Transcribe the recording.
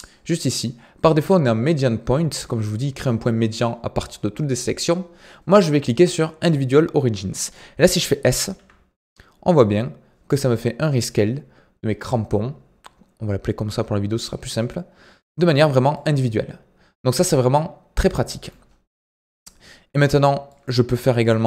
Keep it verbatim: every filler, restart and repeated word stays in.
juste ici. Par défaut, on est en median point. Comme je vous dis, créer un point médian à partir de toutes les sélections. Moi, je vais cliquer sur Individual Origins. Et là, si je fais S, on voit bien que ça me fait un rescale de mes crampons. On va l'appeler comme ça pour la vidéo, ce sera plus simple. De manière vraiment individuelle. Donc ça, c'est vraiment très pratique. Et maintenant, je peux faire également